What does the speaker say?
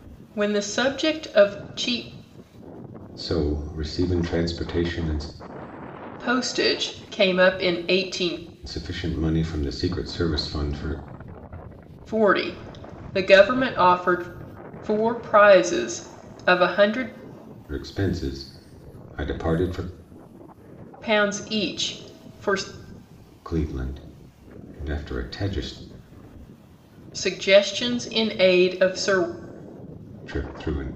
When the subject of cheap... So, receiving transportation and... postage came up in 18... Sufficient money from the Secret Service Fund for... 40. The government offered 4 prizes of 100... For expenses. I departed for... pounds each for... Cleveland. And after a tejas... Suggestions in aid of Sir... Trip through an...